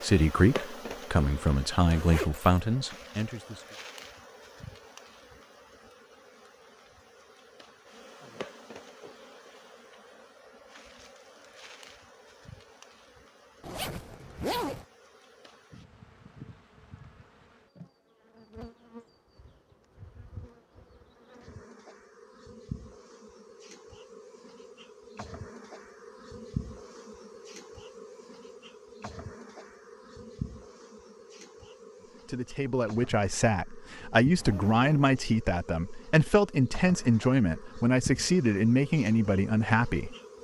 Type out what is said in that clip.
City Creek, coming from its high glacial fountains, enters the stream. To the table at which I sat. I used to grind my teeth at them and felt intense enjoyment when I succeeded in making anybody unhappy.